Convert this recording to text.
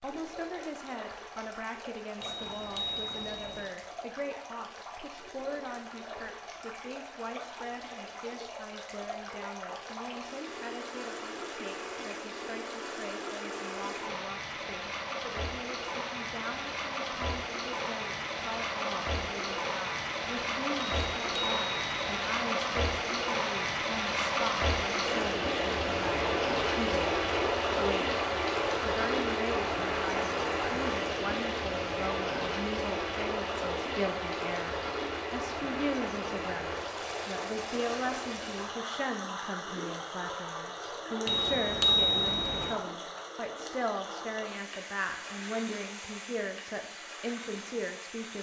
Almost over his head, on a bracket against the wall, was another bird. The great hawk pitched forward on his perch, with wings widespread and fierce eyes glaring downwards, in the intense attitude a hawk takes as he strikes his prey from some lofty rock tree. But the bird sticking down from his hands and his head, saw it all and blew out, with wings spread wide, and eyes fixed eagerly on the spot where the sun was going to rise. Regarding the rays from the horizon, a wonderful aroma of mingled fragrances filled the air. As for you, little bird, let this be a lesson to you to shun the company of flatterers, who are sure to get you into trouble. Quite still, staring at the bat and wondering to hear such insincere speeches